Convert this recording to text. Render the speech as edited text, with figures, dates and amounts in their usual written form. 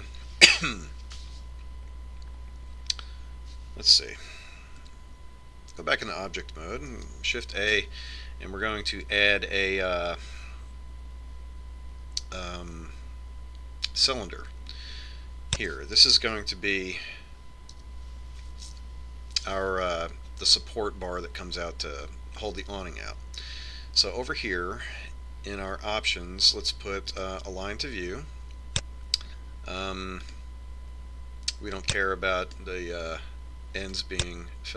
Let's see. Go back into object mode, Shift A, and we're going to add a cylinder here. This is going to be our the support bar that comes out to hold the awning out. So over here in our options, let's put align to view. We don't care about the ends being